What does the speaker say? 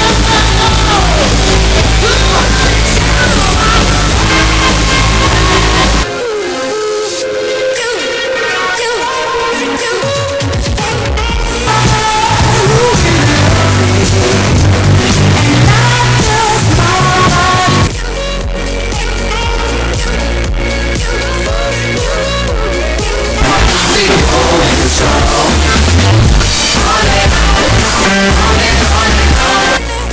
(no speech)